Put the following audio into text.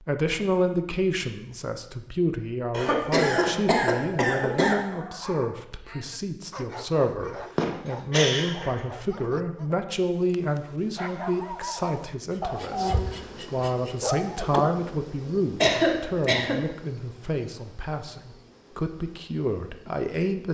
Additional indications as to beauty are required chiefly when a woman observed precedes the observer, and may, by her figure, naturally and reasonably excite his interest, while at the same time it would be rude to turn and look in her face on passing. Could be cured. I ain't